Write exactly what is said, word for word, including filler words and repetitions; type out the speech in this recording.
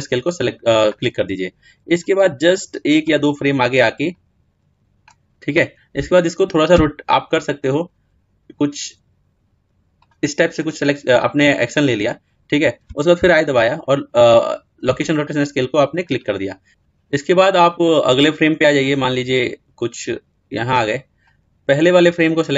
Scale को select click कर दीजिए। इसके बाद जस्ट एक या दो फ्रेम आगे आके, ठीक है, इसके बाद इसको थोड़ा सा रोट आप कर सकते हो, कुछ इस टाइप से कुछ सेलेक्ट आपने एक्शन ले लिया, ठीक है। उसके बाद फिर आई दबाया और लोकेशन रोटेशन स्केल को आपने क्लिक कर दिया। इसके बाद आप अगले फ्रेम पे आ जाइए, मान लीजिए कुछ यहाँ आ गए, पहले वाले फ्रेम को